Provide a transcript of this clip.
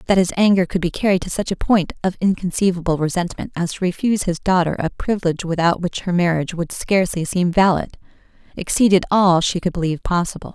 that his anger could be carried to such a point of inconceivable resentment as to refuse his daughter a privilege without which her marriage would scarcely seem valid, exceeded all she could believe possible.